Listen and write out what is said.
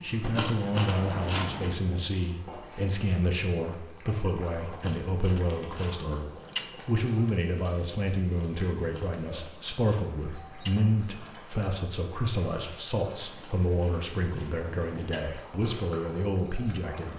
She passed along down the houses facing the sea and scanned the shore, the footway, and the open road close to her, which, illuminated by the slanting moon to a great brightness, sparkled with minute facets of crystallized salts from the water sprinkled there during the day. Wistfully in the old pea jacket